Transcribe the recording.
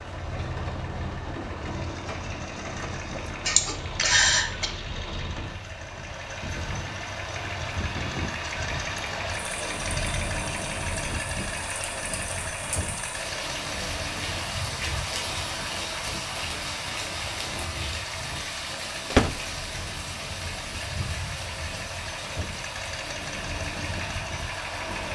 (no speech)